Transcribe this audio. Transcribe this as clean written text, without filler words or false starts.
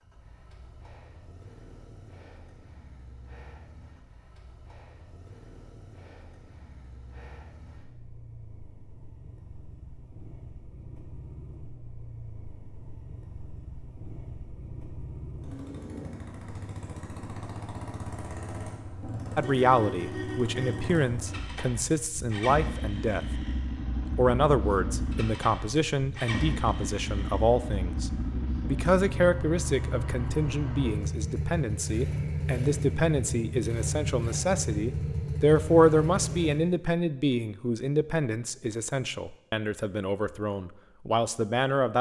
Reality, which in appearance consists in life and death, or in other words, in the composition and decomposition of all things. Because a characteristic of contingent beings is dependency, and this dependency is an essential necessity, therefore there must be an independent being whose independence is essential. Standards have been overthrown, whilst the banner of that